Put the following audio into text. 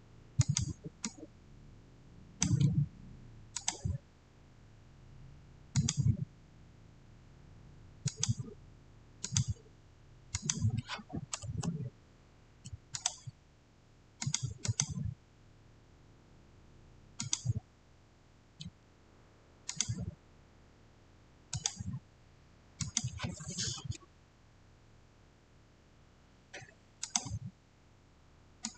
(no speech)